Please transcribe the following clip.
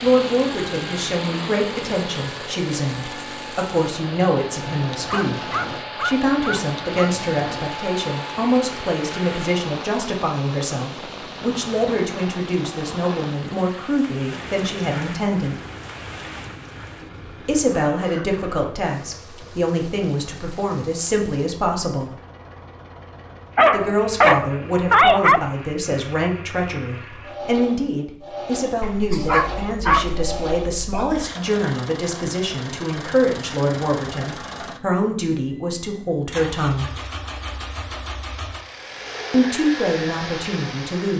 Lord Wolverton has shown me great attention, she resumed. Of course you know it's a penny a speed. She found herself, against her expectation, almost placed in the position of justifying herself, which led her to introduce this nobleman more crudely than she had intended. Isabel had a difficult task. The only thing was to perform it as simply as possible. The girl's father would have qualified this as rank treachery, and indeed, Isabel knew that if Pansy should display the smallest germ of a disposition to encourage Lord Warburton, her own duty was to hold her tongue. In too great an opportunity to lose